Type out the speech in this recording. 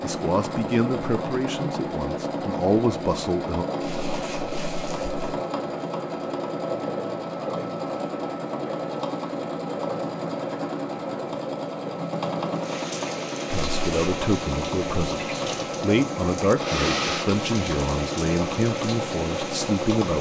The squaws began their preparations at once, and all was bustle. Without a token of their presence. Late on a dark night, the French and Hurons lay encamped in the forest, sleeping about